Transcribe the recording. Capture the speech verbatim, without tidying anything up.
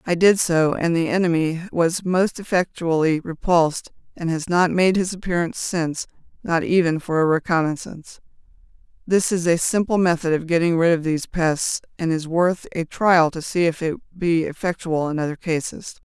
I did so, and the enemy was most effectually repulsed, and has not made his appearance since, not even for a reconnaissance. This is a simple method of getting rid of these pests, and is worth a trial to see if it be effectual in other cases.